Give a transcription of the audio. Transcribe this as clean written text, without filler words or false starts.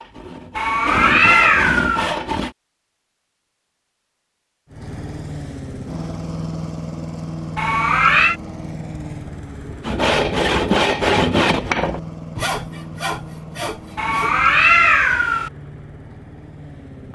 (no speech)